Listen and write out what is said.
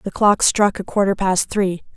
The clock struck 3:15.